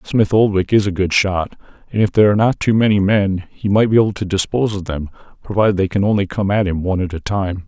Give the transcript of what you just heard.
Smith Oldwick is a good shot, and if there are not too many men, he might be able to dispose of them, provided they can only come at him one at a time.